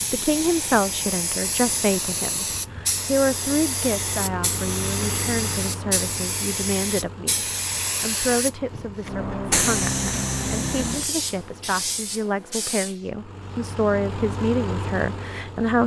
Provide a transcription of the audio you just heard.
The king himself should enter, just say to him, "Here are 3 gifts I offer you in return for the services you demanded of me," and throw the tips of the serpent's tongue at him, and hasten to the ship as fast as your legs will carry you. The story of his meeting with her, and how